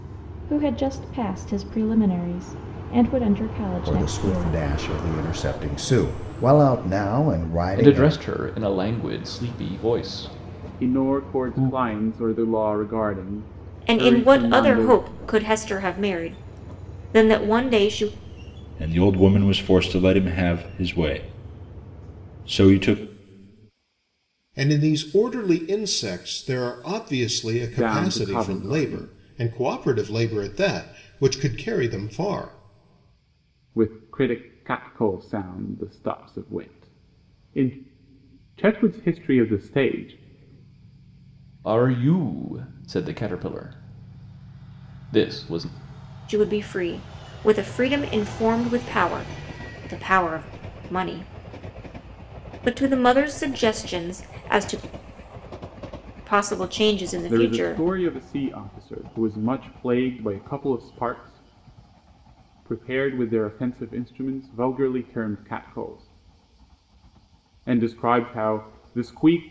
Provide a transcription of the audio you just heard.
who had just passed his preliminaries and would enter college next year. For the swift dash of the intercepting Sioux. Well out now and riding... And addressed her in a languid, sleepy voice. Nor court's clients or the law regarding. And in what other hope could Hester have married, than that one day she... And the old woman was forced to let him have his way. So he took... And in these orderly insects there are obviously a capacity for labor, and cooperative labor at that, which could carry them far. With critical sound the stops of wit. In Chetwood's History of the Stage... Are you, said the caterpillar. This was... She would be free, with a freedom informed with power, the power of money. But to the mother's suggestions as to possible changes in the future... There is a story of a sea officer who was much plagued by a couple of sparks, prepared with their offensive instruments, vulgarly termed catcalls, and described how the squeak